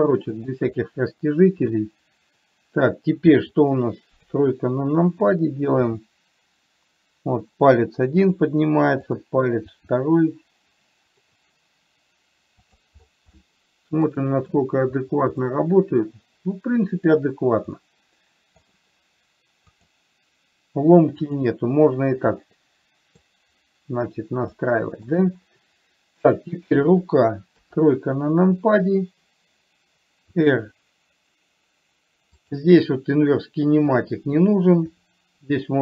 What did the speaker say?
Короче, без всяких растяжителей. Так, теперь что у нас? Тройка на нампаде. Делаем. Вот палец 1 поднимается, палец 2. Смотрим, насколько адекватно работает. Ну, в принципе, адекватно. Ломки нету, можно и так, значит, настраивать, да? Так, теперь рука. Тройка на нампаде. R. Здесь вот инверс кинематик не нужен. Здесь можно